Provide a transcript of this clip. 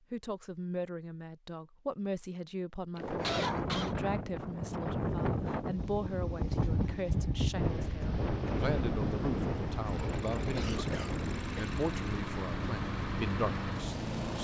Who talks of murdering a mad dog? What mercy had you upon my poor girl when you dragged her from her slaughtered father and bore her away to your accursed and shameless harem? Landed on the roof of a tower without hitting the sky, and fortunately for our planet, in darkness.